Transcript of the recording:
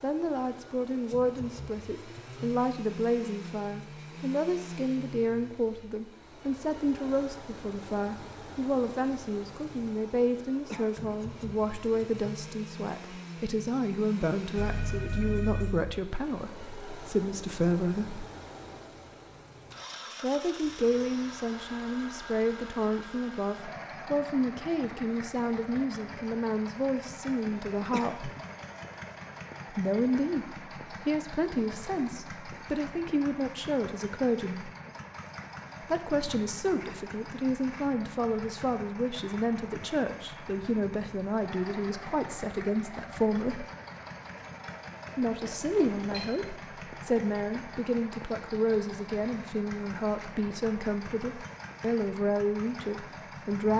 Then the lads brought in wood and split it, and lighted a blazing fire, and others skinned the deer and quartered them, and set them to roast before the fire, and while the venison was cooking they bathed in the snow torrent and washed away the dust and sweat. "It is I who am bound to act so that you will not regret your power," said Mr. Fairweather. There they grew gaily in the sunshine and the spray of the torrent from above, while from the cave came the sound of music and a man's voice singing to the harp. "No, indeed. He has plenty of sense, but I think he would not show it as a clergyman. That question is so difficult that he is inclined to follow his father's wishes and enter the church, though you know better than I do that he was quite set against that formerly." "Not a silly one, I hope," said Mary, beginning to pluck the roses again and feeling her heart beat uncomfortably. Well over Richard, and dragged